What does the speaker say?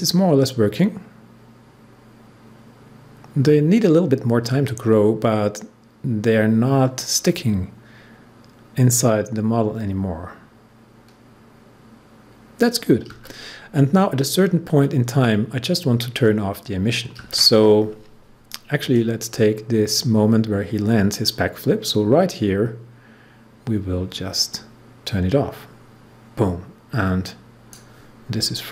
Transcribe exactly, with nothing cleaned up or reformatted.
It's more or less working. They need a little bit more time to grow, but they're not sticking inside the model anymore. That's good. And now at a certain point in time, I just want to turn off the emission. So actually, let's take this moment where he lands his backflip. So right here, we will just turn it off. Boom. And this is